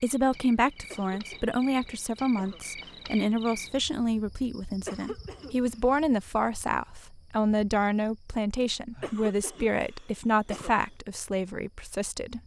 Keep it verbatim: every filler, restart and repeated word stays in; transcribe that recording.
Isabelle came back to Florence, but only after several months, an interval sufficiently replete with incident. He was born in the far south, on the D'Arnaud plantation, where the spirit, if not the fact, of slavery persisted.